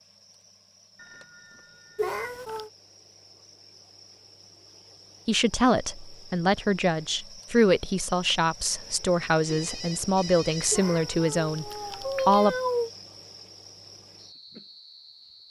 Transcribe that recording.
He should tell it, and let her judge. Through it he saw shops, storehouses, and small buildings similar to his own, all